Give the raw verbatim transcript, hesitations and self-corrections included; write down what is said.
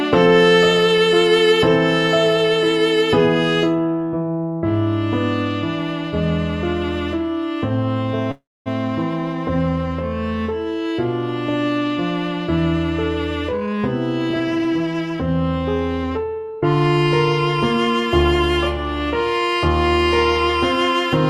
(no speech)